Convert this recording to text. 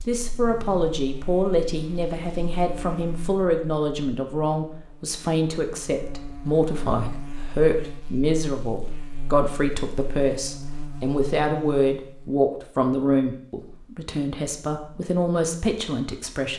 This for apology poor Letty, never having had from him fuller acknowledgment of wrong, was fain to accept. Mortified, hurt, miserable, Godfrey took the purse, and without a word walked from the room, returned Hesper with an almost petulant expression.